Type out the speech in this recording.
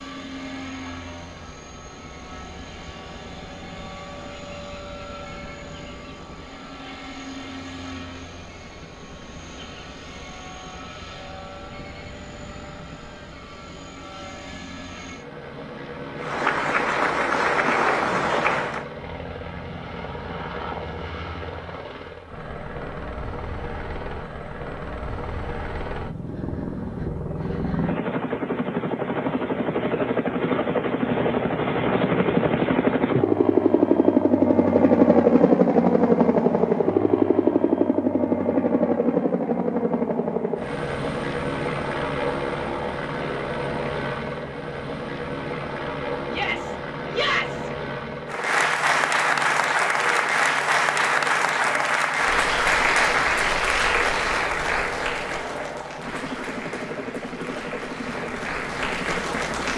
(no speech)